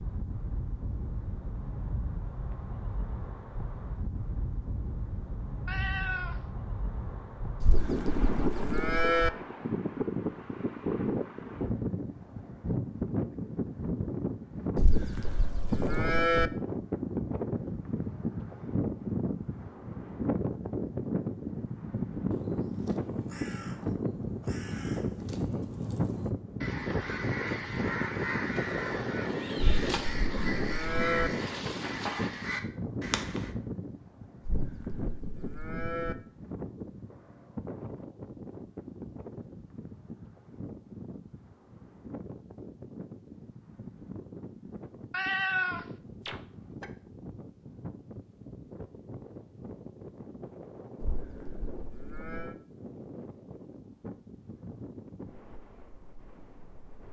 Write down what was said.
(no speech)